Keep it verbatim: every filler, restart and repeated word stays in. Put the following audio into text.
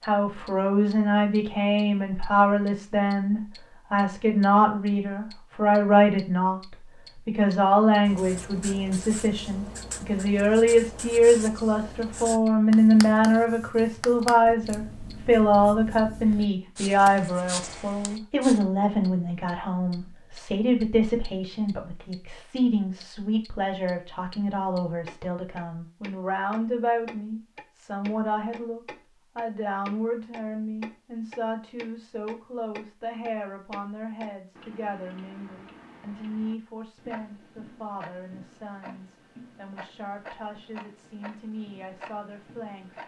How frozen I became and powerless then, ask it not, reader, for I write it not, because all language would be insufficient, because the earliest tears a cluster form, and in the manner of a crystal visor, fill all the cup beneath the eyebrow full. It was eleven when they got home, sated with dissipation, but with the exceeding sweet pleasure of talking it all over still to come. When round about me, somewhat I had looked, I downward turned me, and saw two so close the hair upon their heads together mingled, and to me forespent the Father and the Sons, and with sharp touches it seemed to me I saw their flanks